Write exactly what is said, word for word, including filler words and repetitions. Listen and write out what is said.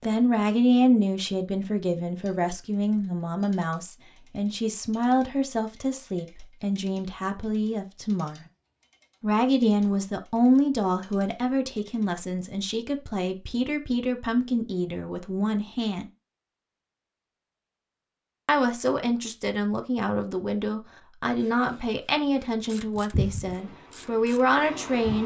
Then Raggedy Ann knew she had been forgiven for rescuing the Mamma mouse, and she smiled herself to sleep and dreamed happily of tomorrow. Raggedy Ann was the only doll who had ever taken lessons, and she could play Peter Peter Pumpkin Eater with one hand. I was so interested in looking out of the window, I did not pay any attention to what they said, for we were on a train